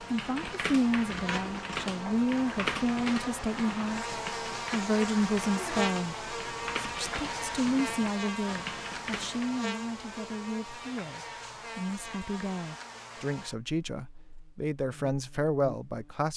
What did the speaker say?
And by the feelings of the light shall rear her fair into stately heart, her virgin bosom swell. Such things to Lucy I will give, as she and I together live here in this happy day. Drinks of Gija made their friends farewell by clasping